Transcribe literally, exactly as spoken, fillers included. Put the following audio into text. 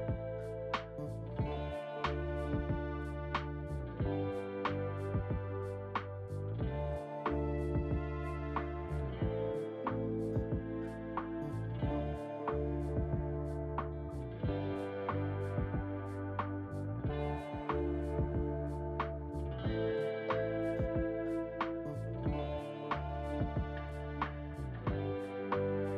(no speech)